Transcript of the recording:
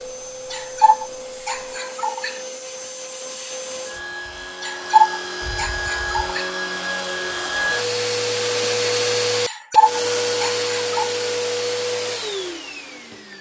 (no speech)